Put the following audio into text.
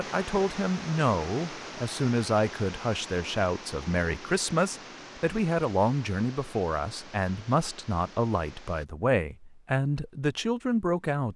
I told him no, as soon as I could hush their shouts of Merry Christmas, that we had a long journey before us, and must not alight by the way. And the children broke out